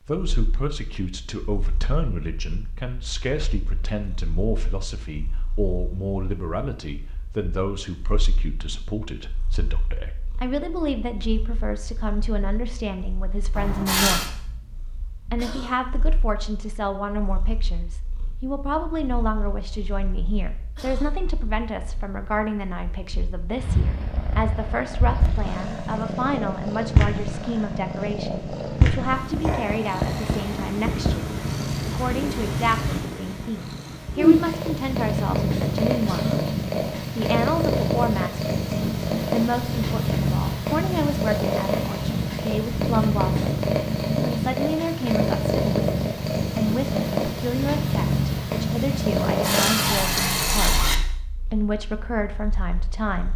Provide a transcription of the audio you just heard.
Those who persecute to overturn religion can scarcely pretend to more philosophy or more liberality than those who persecute to support it, said Dr. Eck. I really believe that G prefers to come to an understanding with his friends in the North. And if we have the good fortune to sell one or more pictures, he will probably no longer wish to join me here. There is nothing to prevent us from regarding the 9 pictures of this year as the first rough plan of a final and much larger scheme of decoration, which will have to be carried out at the same time next year, according to exactly the same theme. Here we must content ourselves with mentioning one, the Annals of the 4 Masters, and most important of all. This morning I was working at an orchard, gay with plum blossoms, when suddenly there came a gust of wind, and with it a peculiar effect which hitherto I had not observed in this park, and which recurred from time to time.